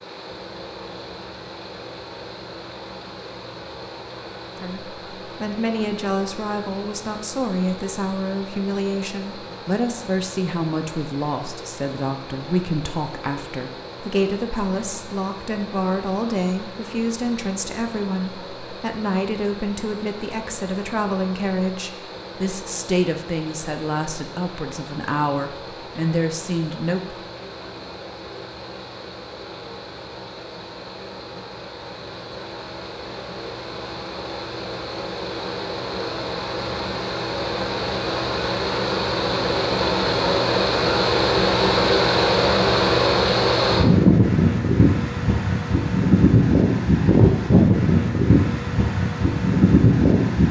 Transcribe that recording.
And many a jealous rival was not sorry at this hour of humiliation. "Let us first see how much we've lost," said the doctor. "We can talk after." The gate of the palace, locked and barred all day, refused entrance to everyone. At night it opened to admit the exit of a traveling carriage. This state of things had lasted upwards of an hour, and there seemed no